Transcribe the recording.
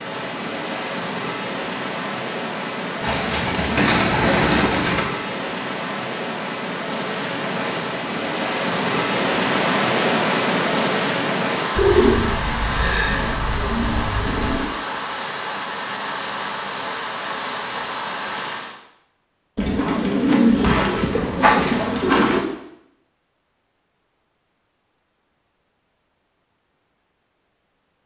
(no speech)